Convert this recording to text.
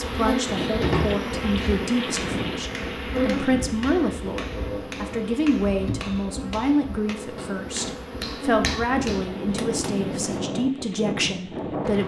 plunged the whole court into a deep confusion, and Prince Mirliflor, after giving way to the most violent grief at first, fell gradually into a state of such deep dejection that it